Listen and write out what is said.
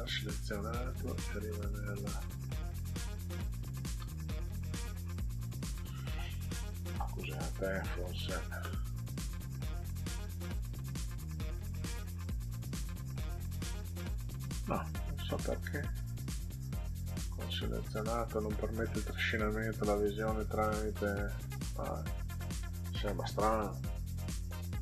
selezionato e rimanere scusate forse no, non so perché con selezionato non permette il trascinamento, la visione tramite sembra strano.